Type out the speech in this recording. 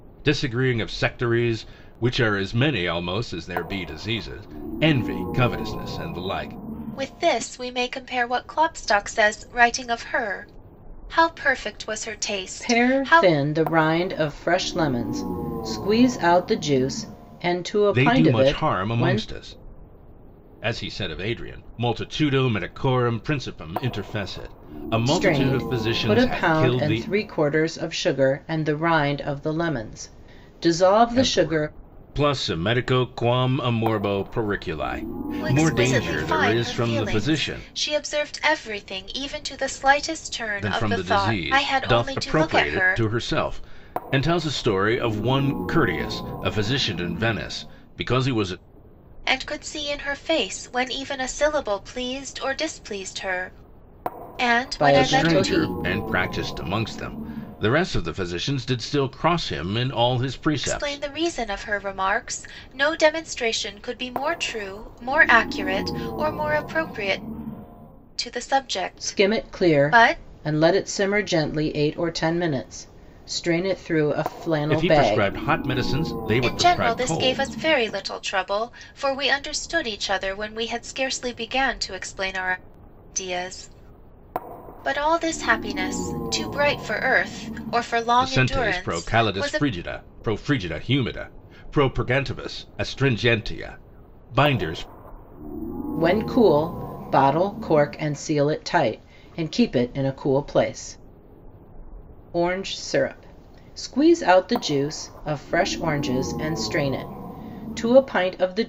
disagreeing of sectaries, which are as many almost as there be diseases, envy, covetousness, and the like. With this we may compare what Klopstock says, writing of her. How perfect was her taste! Pare thin the rind of fresh lemons, squeeze out the juice, and to a pint of it... They do much harm amongst us. As he said of Adrian, multitudum medicorum principum interfecit. A multitude of physicians have killed the... Put 1 3/4 of sugar and the rind of the lemons. Dissolve the sugar... Plus a medico quam amorbo periculi. More danger there is from the physician. She observed everything, even to the slightest turn of the thought. Disease, I had only to look at her. To herself, and tells a story of one Curtius, a physician in Venice, because he was and could see in her face when even a syllable pleased or displeased her. And by a stranger and practised amongst them. The rest of the physicians did still cross him in all his precepts. Explain the reason of her remarks. No demonstration could be more true, more accurate, or more appropriate to the subject. Skim it clear, and let it simmer gently 8 or 10 minutes. Strain it through a flannel bag. If he prescribed hot medicines, they would prescribe cold. In general, this gave us very little trouble, for we understood each other when we had scarcely begun to explain our ideas. But all this happiness, too bright for earth, or for long endurance, pro calidus frigida, pro frigida humida, pro purgantibus astringentia, binders. When cool, bottle, cork, and seal it tight, and keep it in a cool place. Orange syrup. Squeeze out the juice of fresh oranges and strain it. To a pint of the